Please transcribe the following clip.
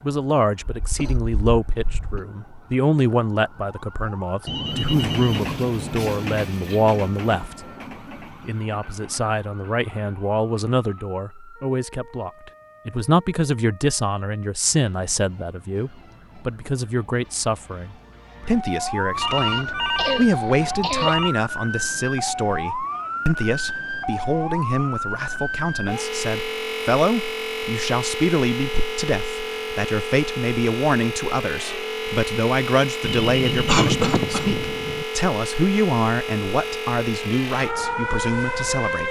It was a large but exceedingly low-pitched room, the only one let by the Capernaumov, to whose room a closed door led in the wall on the left. In the opposite side on the right-hand wall was another door, always kept locked. It was not because of your dishonor and your sin I said that of you, but because of your great suffering. Pentheus here exclaimed, "We have wasted time enough on this silly story." Pentheus, beholding him with wrathful countenance, said, "Fellow, you shall speedily be put to death, that your fate may be a warning to others. But though I grudge the delay of your punishment, speak. Tell us who you are, and what are these new rites you presume to celebrate."